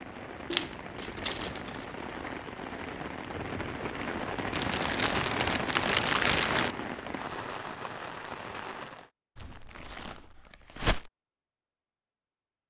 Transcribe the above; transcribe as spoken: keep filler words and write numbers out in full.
(no speech)